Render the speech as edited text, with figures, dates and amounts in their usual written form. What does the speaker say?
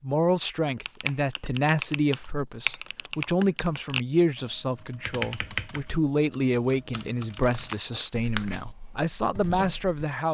moral strength, and that tenacity of purpose which only comes from years of self-control were too lately awakened in his breast to sustain him now. I sought the master of the house